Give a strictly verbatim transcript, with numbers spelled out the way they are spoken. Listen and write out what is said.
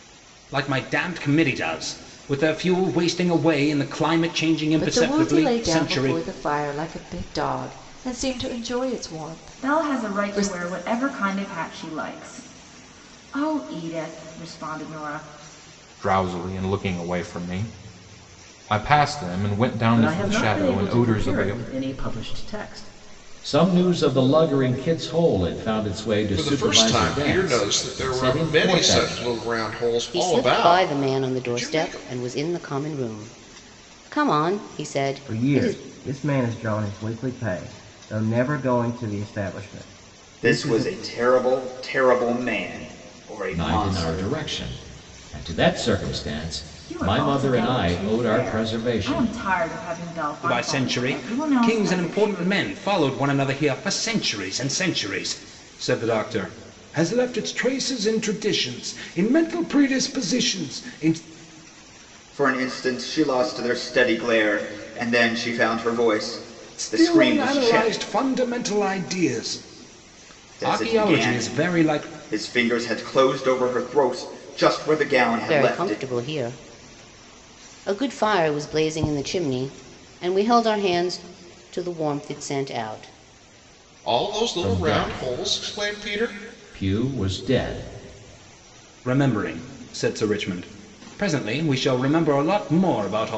Like my damned committee does, with their fuel wasting away in the climate-changing imperceptibly century. But the Woozy lay down before the fire like a big dog, and seemed to enjoy its warmth. Belle has a right to wear whatever kind of hat she likes. Oh, Edith, responded Nora, drowsily and looking away from me. I passed them and went down into the shadow and odors of the any published text. Some news of the lugger in Kit's Hole had found its way to Supervisor Vance. For the first time, Peter noticed that there were many such little round holes all about. He slipped by the man on the doorstep and was in the common room. Come on, he said. For years, this man has drawn his weekly pay, though never going to the establishment. This was a terrible, terrible man, or a monster. In our direction. And to that circumstance, my mother and I owed our preservation. I'm tired of having Belle. By century, kings and important men followed one another here for centuries and centuries, said the doctor. Has left its traces in traditions, in mental predispositions, in... For an instant, she lost their steady glare, and then she found her voice. The Still scream was analyzed fundamental ideas. Archaeology is very like... His fingers had closed over her throat, just where the gown had very left it. Very comfortable here. A good fire was blazing in the chimney, and we held our hands to the warmth it sent out. All those little From round death. holes, exclaimed Peter. Pew was dead. Remembering, said Sir Richmond. Presently we shall remember a lot more about all